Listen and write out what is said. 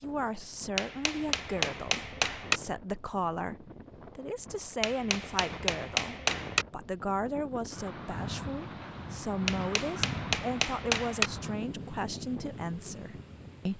"You are certainly a girdle," said the caller. "That is to say, an inside girdle." But the garter was so bashful, so modest, and thought it was a strange question to answer.